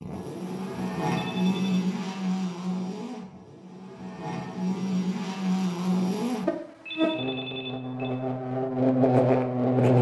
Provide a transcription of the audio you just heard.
(no speech)